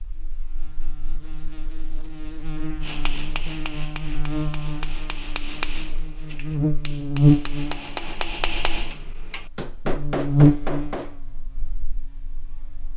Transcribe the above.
(no speech)